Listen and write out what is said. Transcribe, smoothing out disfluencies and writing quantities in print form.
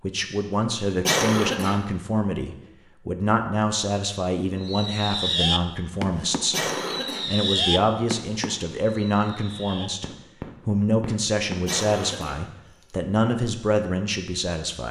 which would once have extinguished nonconformity, would not now satisfy even 1/2 of the nonconformists, and it was the obvious interest of every nonconformist, whom no concession would satisfy, that none of his brethren should be satisfied.